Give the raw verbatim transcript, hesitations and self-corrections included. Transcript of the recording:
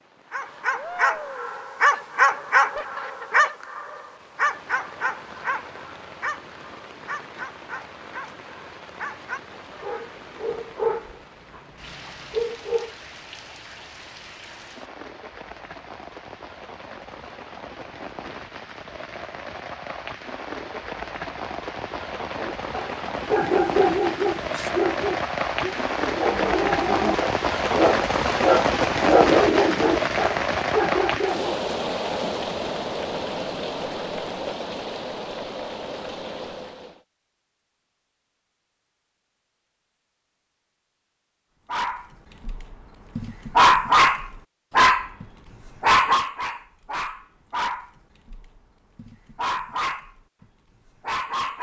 (no speech)